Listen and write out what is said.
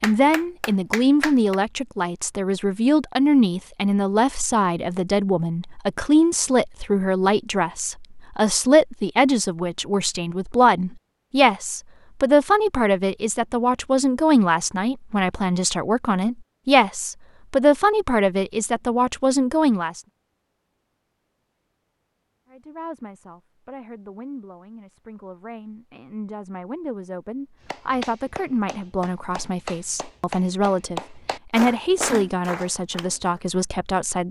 And then, in the gleam from the electric lights, there was revealed underneath and in the left side of the dead woman a clean slit through her light dress, a slit the edges of which were stained with blood. Yes, but the funny part of it is that the watch wasn't going last night when I planned to start work on it. Yes, but the funny part of it is that the watch wasn't going last night. I tried to rouse myself, but I heard the wind blowing and a sprinkle of rain, and as my window was open, I thought the curtain might have blown across my face, and his relative, and had hastily gone over such of the stock as was kept outside.